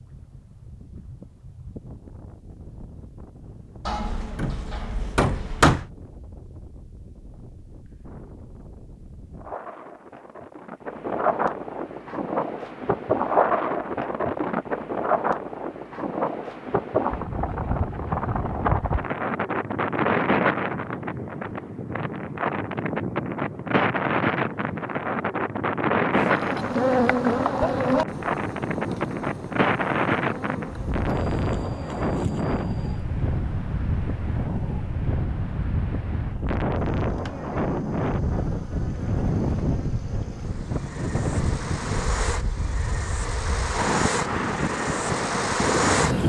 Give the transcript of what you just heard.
(no speech)